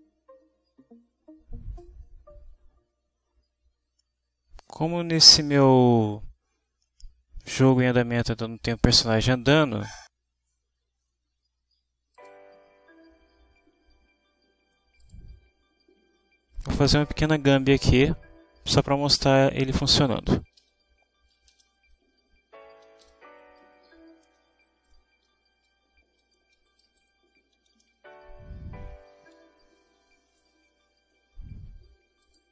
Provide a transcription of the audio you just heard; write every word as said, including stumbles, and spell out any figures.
Como nesse meu jogo em andamento eu não tenho personagem andando, vou fazer uma pequena gambi aqui, só para mostrar ele funcionando.